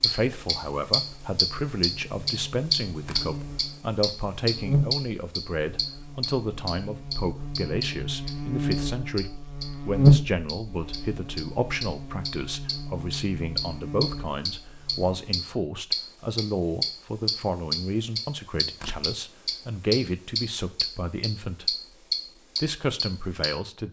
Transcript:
The faithful, however, had the privilege of dispensing with the cup, and of partaking only of the bread until the time of Pope Gelasius in the 5th century, when this general but hitherto optional practice of receiving under both kinds was enforced as a law for the following reason: consecrated chalice and gave it to be sucked by the infant. This custom prevails to